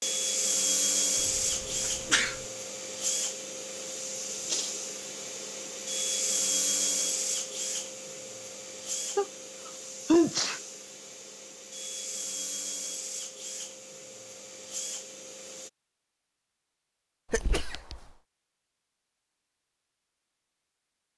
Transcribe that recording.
(no speech)